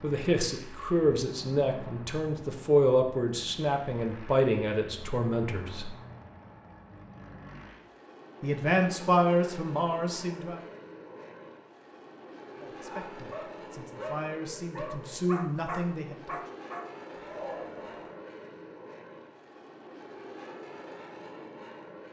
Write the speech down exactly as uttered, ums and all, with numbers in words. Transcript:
With a hiss it curves its neck and turns the foil upwards, snapping and biting at its tormentors. The advance fires from Mars seem to have been expected, since the fires seemed to consume nothing they had touched.